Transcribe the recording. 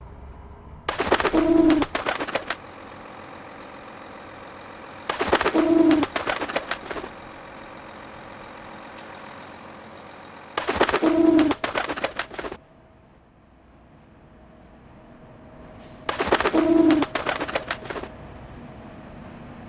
(no speech)